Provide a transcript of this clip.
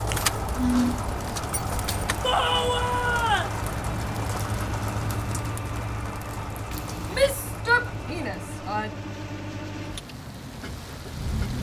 Forward! Mr. Penis.